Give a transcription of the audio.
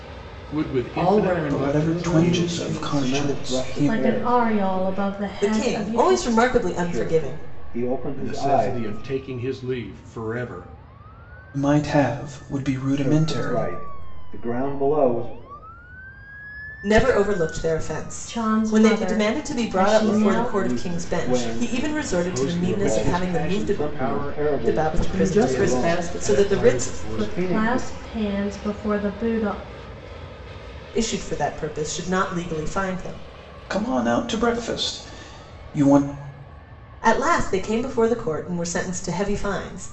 All whatever twinges of conscience. Like an aureole above the head. The king, always remarkably unforgiving. He opened his necessity of taking his leave forever. Might have would be rudimentary. Right. The ground below was... Never overlooked their offense. When they demanded to be brought up before the court of King's Bench, he even resorted to the meanness of having them moved to Babylon prison so that the writs clasped hands before the Buddha issued for that purpose should not legally find them. Come on out to breakfast. You want... At last they came before the court and were sentenced to heavy fines.